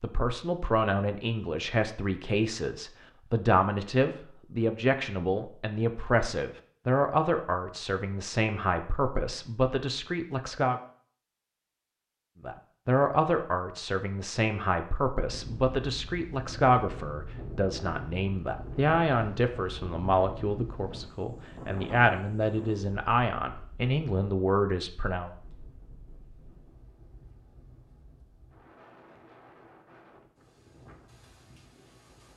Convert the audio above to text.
The personal pronoun in English has three cases: the dominative, the objectionable, and the oppressive. There are other arts serving the same high purpose, but the discrete lexicography does not name them. The ion differs from the molecule, the corpuscle, and the atom in that it is an ion. In England, the word is pronounced